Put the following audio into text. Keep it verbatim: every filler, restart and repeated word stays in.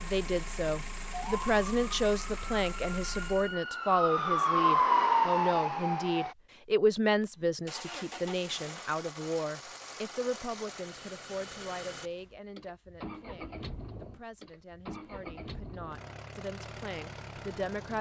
They did so. The president chose the plank and his subordinates followed his lead. Oh no, indeed. It was men's business to keep the nation out of war. If the Republicans could afford to ride a vague and indefinite plank, the president and his party could not. President's plank, the Democratic